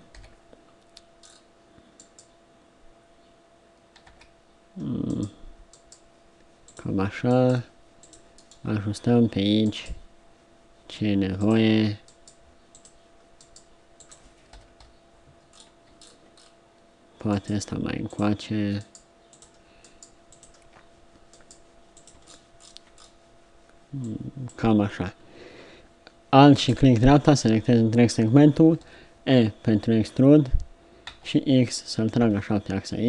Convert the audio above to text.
Commercial, ajustăm pe aici ce e nevoie. Poate asta mai încoace. Cam așa. Alt și click dreapta, selectez întreg segmentul, E pentru extrud și X să-l trag așa pe axa